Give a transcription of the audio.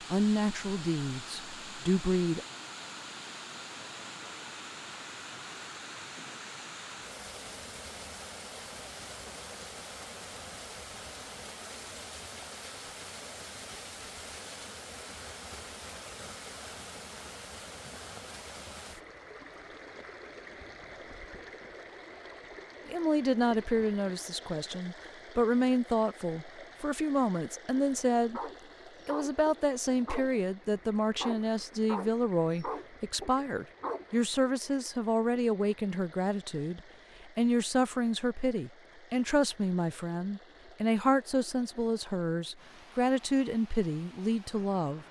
Unnatural deeds do breed Emily did not appear to notice this question, but remained thoughtful for a few moments, and then said, "It was about that same period that the Marchioness de Villeroy expired. Your services have already awakened her gratitude, and your sufferings her pity. And trust me, my friend, in a heart so sensible as hers, gratitude and pity lead to love,